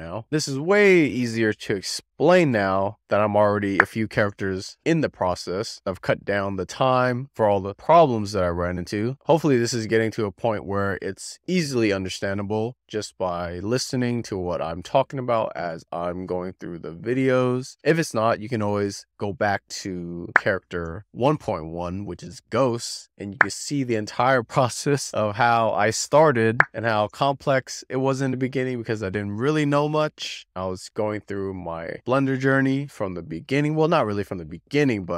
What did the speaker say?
now. This is way easier to explain now that I'm already a few characters in the process. I've cut down the time for all the problems that I ran into. Hopefully this is getting to a point where it's easily understandable just by listening to what I'm talking about as I'm going through the videos. If it's not, you can always go back to character 1.1, which is Ghost, and you can see the entire process of how I started and how complex it was in the beginning because I didn't really know much. I was going through my Blender journey from the beginning. Well, not really from the beginning, but